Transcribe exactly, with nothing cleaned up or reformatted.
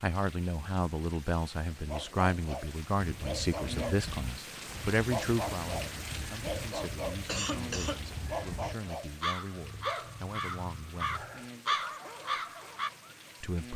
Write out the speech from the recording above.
I hardly know how the little bells I have been describing would be regarded by seekers of this class, but every true flower lover, some consider these words will surely be well rewarded, however long the way. To